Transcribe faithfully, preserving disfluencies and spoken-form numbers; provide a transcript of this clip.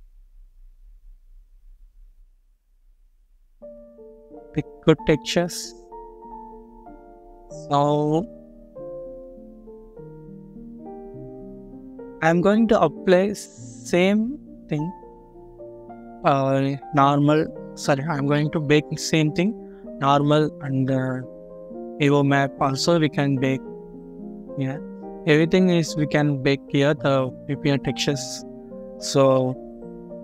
Pick good textures. So I'm going to apply same thing. Uh, normal. Sorry, I'm going to bake the same thing. Normal and uh, Evo map also we can bake. Yeah, everything is we can bake here the P P R textures. So